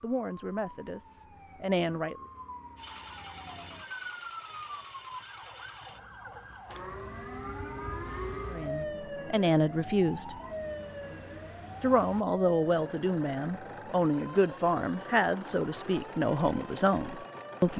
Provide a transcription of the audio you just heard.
The Warrens were Methodists, and Anne rightly. And Anne had refused. Jerome, although a well-to-do man, owning a good farm, had, so to speak, no home of his own.